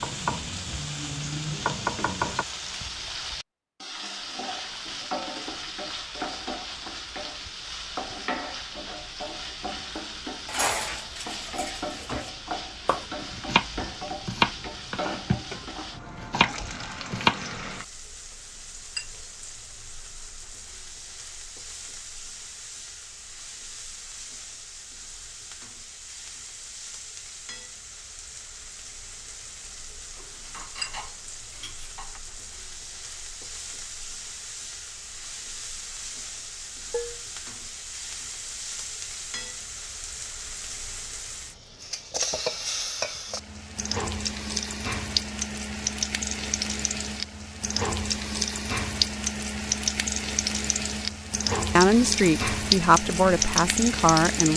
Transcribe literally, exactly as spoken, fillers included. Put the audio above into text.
Down in the street, he hopped aboard a passing car and